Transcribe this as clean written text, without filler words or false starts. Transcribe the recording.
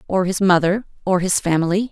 or his mother, or his family?